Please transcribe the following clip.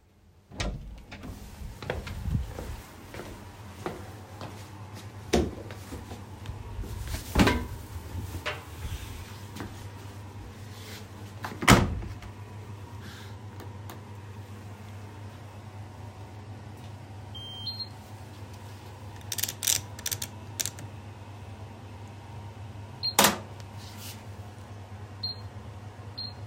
(no speech)